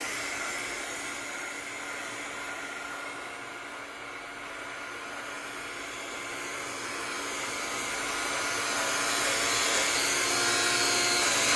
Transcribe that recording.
(no speech)